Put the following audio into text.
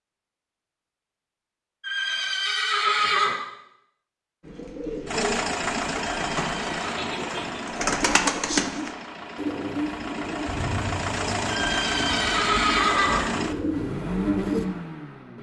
(no speech)